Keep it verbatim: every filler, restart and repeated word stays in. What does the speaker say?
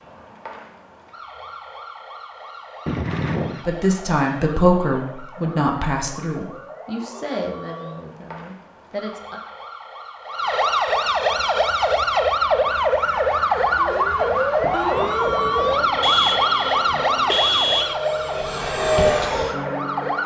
But this time the poker would not pass through. You say, Leavenworth, that it's up.